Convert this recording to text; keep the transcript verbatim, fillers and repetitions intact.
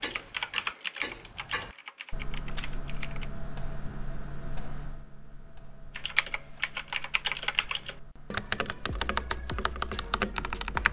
(no speech)